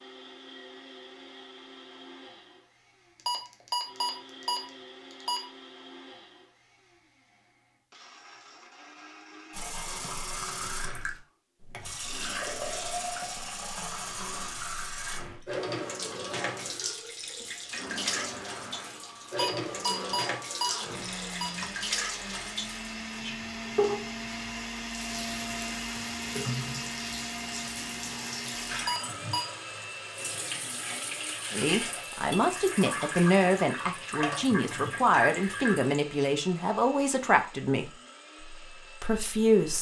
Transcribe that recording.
I must admit that the nerve and actual genius required in finger manipulation have always attracted me. Profuse,